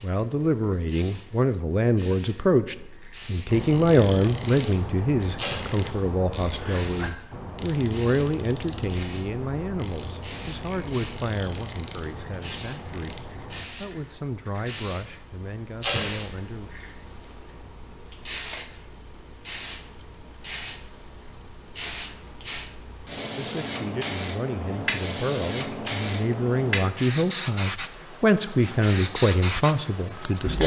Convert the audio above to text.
While deliberating, one of the landlords approached, and taking my arm, led me to his comfortable hostelry, where he royally entertained me and my animals. His hardwood fire wasn't very satisfactory, but with some dry brush, the men got the meal under. This succeeded in running him to the burrow in the neighboring rocky hillside, whence we found it quite impossible to distinguish.